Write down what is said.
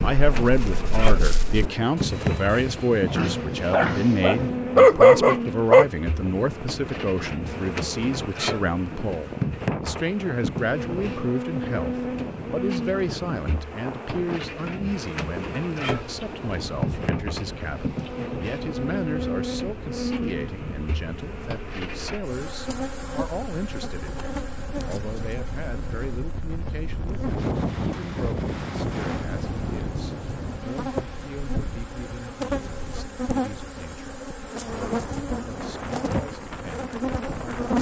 I have read with ardor the accounts of the various voyages which have been made in the prospect of arriving at the North Pacific Ocean through the seas which surround the pole. The stranger has gradually improved in health, but is very silent, and appears uneasy when anyone except myself enters his cabin. Yet his manners are so conciliating and gentle that the sailors are all interested in him, although they have had very little communication with him, even broken in spirit as he is, nor can feel more deeply than he the sympathies of nature, or the small laws of man.